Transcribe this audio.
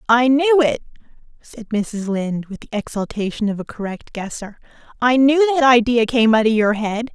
"I knew it," said Mrs. Lynde with the exultation of a correct guesser. "I knew that idea came out of your head.